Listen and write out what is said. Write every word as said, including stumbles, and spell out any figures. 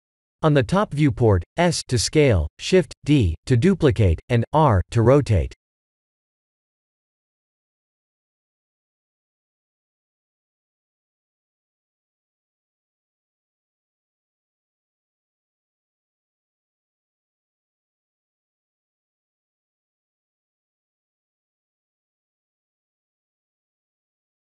On the top viewport, S to scale, Shift, D, to duplicate, and R, to rotate.